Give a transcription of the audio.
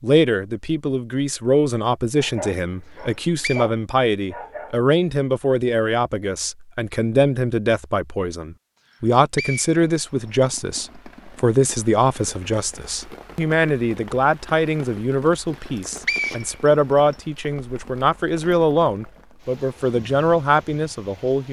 Later, the people of Greece rose in opposition to him, accused him of impiety, arraigned him before the Areopagus, and condemned him to death by poison. We ought to consider this with justice, for this is the office of justice. Humanity, the glad tidings of universal peace, and spread abroad teachings which were not for Israel alone, but were for the general happiness of the whole humanity.